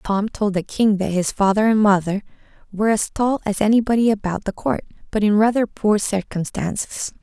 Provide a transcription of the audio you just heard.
Palm told the king that his father and mother were as tall as anybody about the court, but in rather poor circumstances.